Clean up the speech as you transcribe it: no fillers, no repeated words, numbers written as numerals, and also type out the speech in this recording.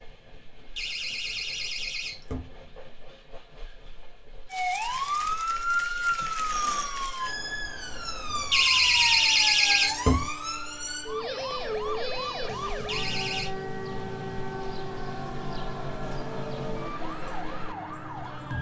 (no speech)